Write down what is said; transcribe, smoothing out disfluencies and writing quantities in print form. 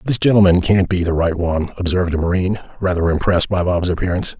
"This gentleman can't be the right one," observed a Marine, rather impressed by Bob's appearance.